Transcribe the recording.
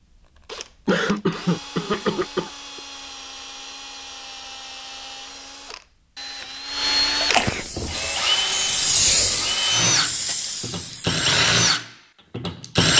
(no speech)